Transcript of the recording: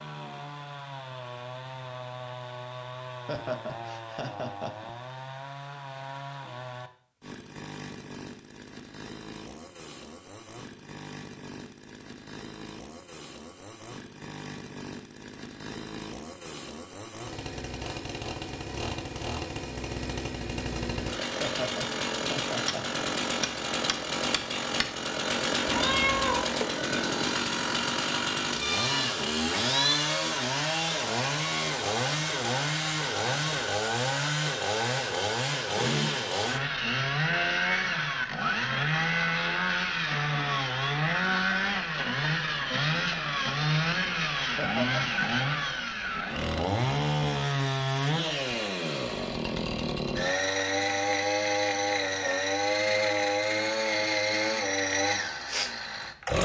(no speech)